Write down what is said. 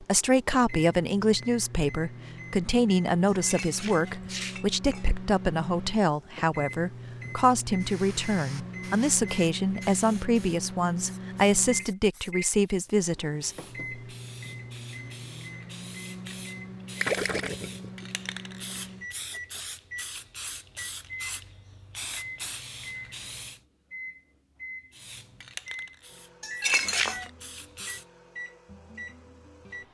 a stray copy of an English newspaper containing a notice of his work, which Dick picked up in a hotel, however, caused him to return. On this occasion, as on previous ones, I assisted Dick to receive his visitors.